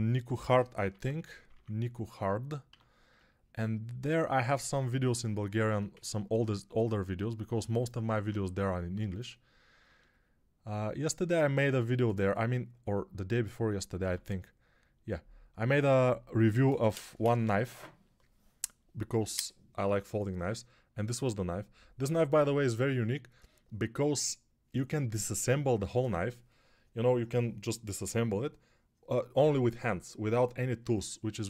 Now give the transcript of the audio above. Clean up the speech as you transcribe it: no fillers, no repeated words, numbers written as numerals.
Niku Hard, I think. Niku Hard. And there I have some videos in Bulgarian, some older videos, because most of my videos there are in English. Yesterday I made a video there, or the day before yesterday, I think. Yeah, I made a review of one knife, because I like folding knives, and this was the knife. This knife, by the way, is very unique, because you can disassemble the whole knife. You know, you can just disassemble it, only with hands, without any tools, which is